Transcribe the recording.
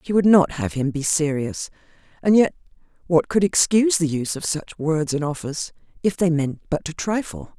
He would not have him be serious, and yet what could excuse the use of such words and offers, if they meant but to trifle?